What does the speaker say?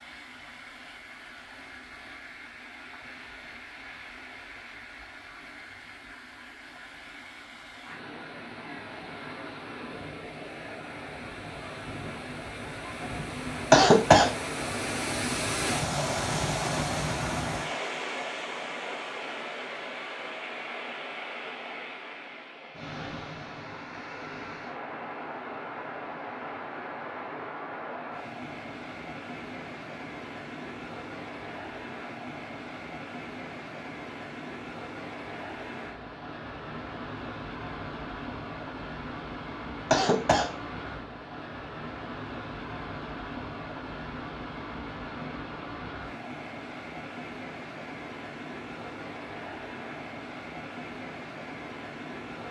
(no speech)